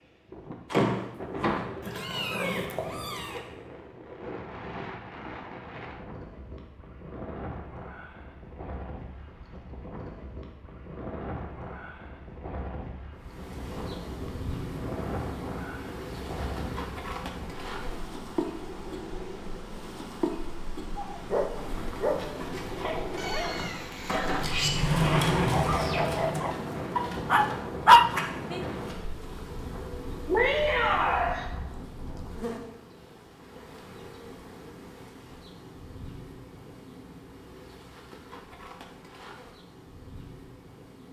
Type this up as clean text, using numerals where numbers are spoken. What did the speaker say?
(no speech)